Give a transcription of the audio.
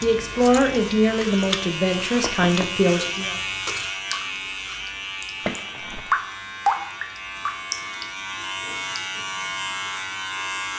The Explorer is merely the most adventurous kind of field wheel.